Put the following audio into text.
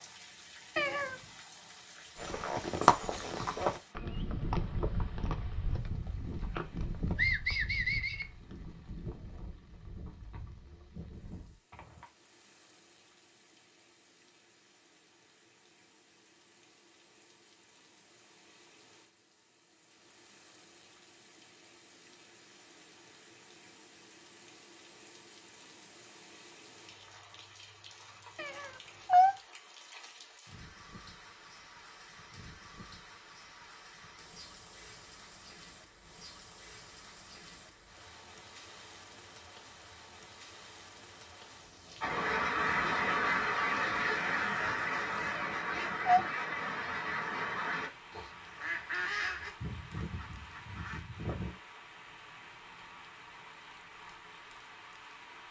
(no speech)